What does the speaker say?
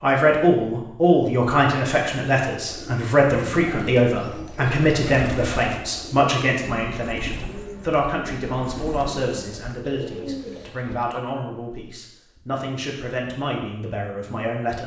I have read all your kind and affectionate letters, and have read them frequently over, and committed them to the flames, much against my inclination. That our country demands all our services and abilities to bring about an honourable peace, nothing should prevent my being the bearer of my own letter.